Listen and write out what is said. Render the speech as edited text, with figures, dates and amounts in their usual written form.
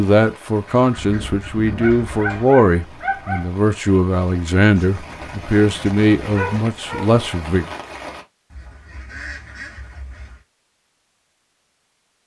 that for conscience which we do for glory. And the virtue of Alexander appears to me of much lesser vigor.